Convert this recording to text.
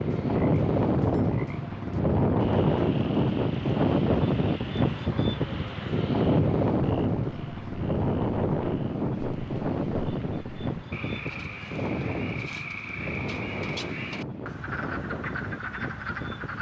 (no speech)